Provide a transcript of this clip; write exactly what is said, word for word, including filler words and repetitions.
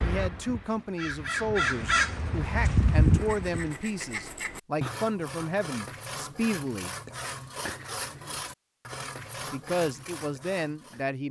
We had two companies of soldiers who hacked and tore them in pieces, like thunder from heaven, speedily. Because it was then that he